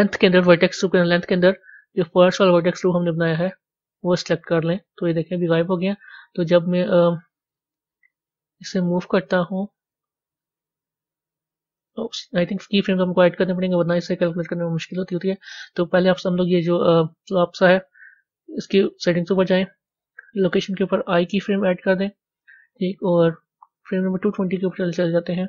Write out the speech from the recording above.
Length के अंदर vertex loop के लेंथ के अंदर जो फर्स्ट वाला वर्टेक्स लूप हमने बनाया है वो सिलेक्ट कर लें। तो ये देखें अभी गायब हो गया। तो जब मैं इसे मूव करता हूँ, आई थिंक की फ्रेम हमको ऐड करने पड़ेंगे वरना इसे कैलकुलेट करने में मुश्किल होती है। तो पहले आप हम लोग ये जो फ्लॉप सा है इसकी सेटिंग्स ऊपर जाएं, लोकेशन के ऊपर आई की फ्रेम ऐड कर दें, ठीक, और फ्रेम नंबर 220 के ऊपर चले जाते हैं।